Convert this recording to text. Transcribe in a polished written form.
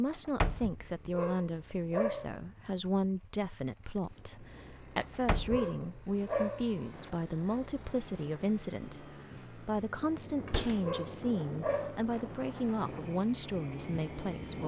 must not think that the Orlando Furioso has one definite plot. At first reading, we are confused by the multiplicity of incident, by the constant change of scene, and by the breaking off of one story to make place for